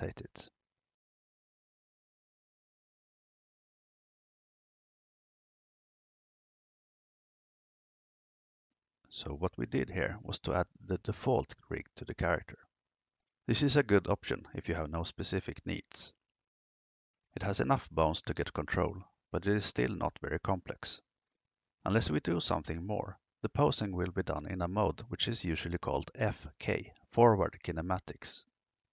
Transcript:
updated. So what we did here was to add the default rig to the character. This is a good option if you have no specific needs. It has enough bones to get control, but it is still not very complex. Unless we do something more, the posing will be done in a mode which is usually called FK, Forward Kinematics.